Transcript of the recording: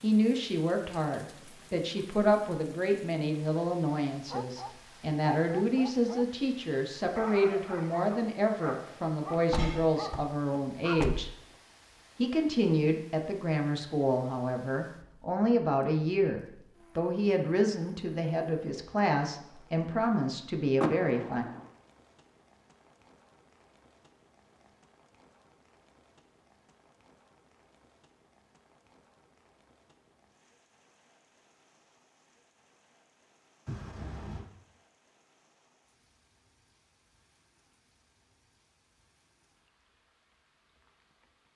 He knew she worked hard, that she put up with a great many little annoyances, and that her duties as a teacher separated her more than ever from the boys and girls of her own age. He continued at the grammar school, however, only about a year, though he had risen to the head of his class and promised to be a very fine.